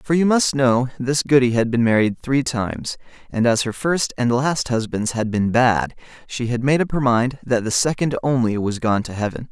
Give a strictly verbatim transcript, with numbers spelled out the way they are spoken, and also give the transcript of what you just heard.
For you must know, this goody had been married three times, and as her first and last husbands had been bad, she had made up her mind that the second only was gone to heaven.